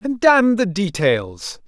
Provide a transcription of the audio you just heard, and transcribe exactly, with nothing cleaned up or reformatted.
and damn the details.